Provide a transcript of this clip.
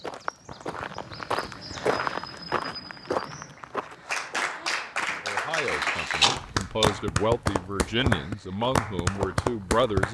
Ohio Company, composed of wealthy Virginians, among whom were two brothers